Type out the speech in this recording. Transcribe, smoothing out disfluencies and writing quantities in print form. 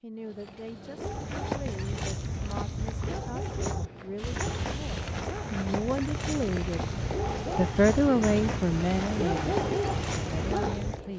He knew that they just couldn't believe that smartness and thoughtfulness really could connect. Nor did believe it. The further away for men and women, the better men, please.